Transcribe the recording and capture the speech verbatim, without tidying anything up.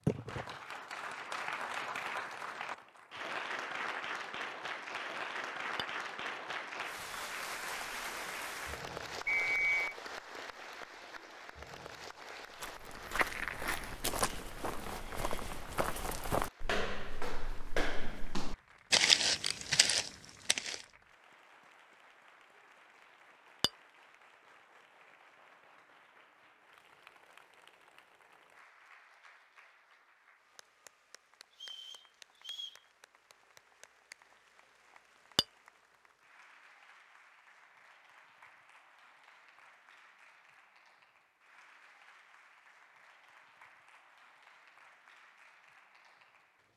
(no speech)